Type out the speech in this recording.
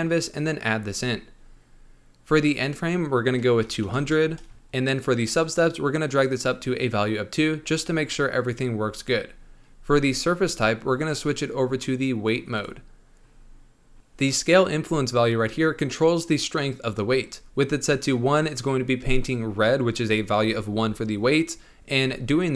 canvas and then add this in. For the end frame, we're going to go with 200. And then for the substeps, we're going to drag this up to a value of 2 just to make sure everything works good. For the surface type, we're going to switch it over to the weight mode. The scale influence value right here controls the strength of the weight. With it set to 1, it's going to be painting red, which is a value of 1 for the weight. And doing